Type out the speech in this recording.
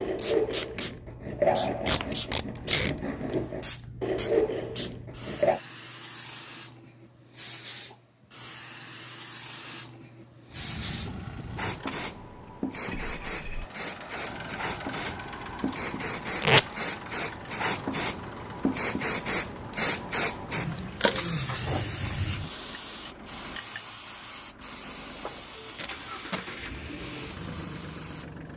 (no speech)